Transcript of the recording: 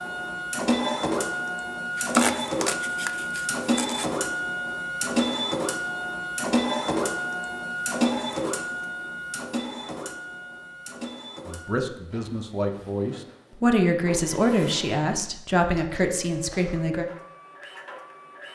Brisk, business-like voice. "What are your grace's orders?" she asked, dropping a curtsy and scraping the ground.